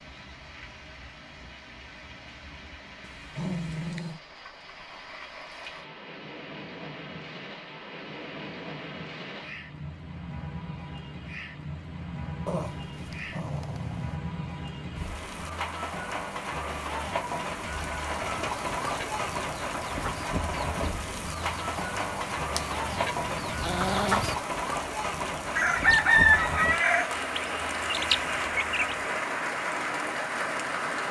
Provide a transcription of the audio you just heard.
(no speech)